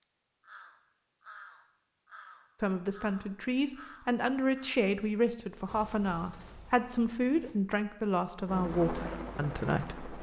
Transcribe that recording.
some of the stunted trees, and under its shade we rested for half an hour, had some food, and drank the last of our water. And tonight.